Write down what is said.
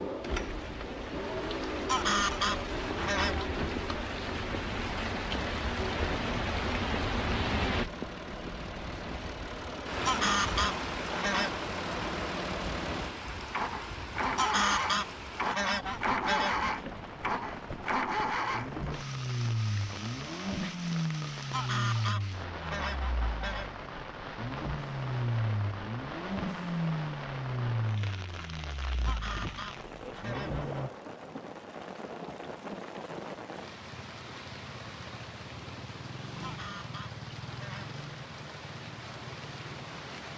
(no speech)